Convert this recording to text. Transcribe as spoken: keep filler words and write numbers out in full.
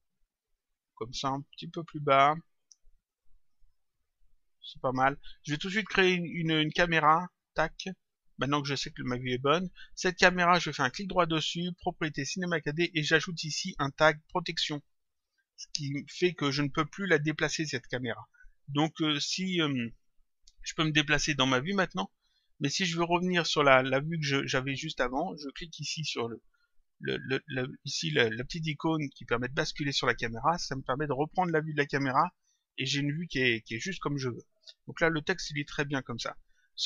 Comme ça, un petit peu plus bas. C'est pas mal. Je vais tout de suite créer une, une, une caméra. Tac. Maintenant que je sais que ma vue est bonne. Cette caméra, je fais un clic droit dessus. Propriété Cinema quatre D. Et j'ajoute ici un tag protection. Ce qui fait que je ne peux plus la déplacer, cette caméra. Donc, euh, si euh, je peux me déplacer dans ma vue maintenant. Mais si je veux revenir sur la, la vue que j'avais juste avant, je clique ici sur le, le, le, le ici la, la petite icône qui permet de basculer sur la caméra. Ça me permet de reprendre la vue de la caméra et j'ai une vue qui est, qui est juste comme je veux. Donc là, le texte il est très bien comme ça.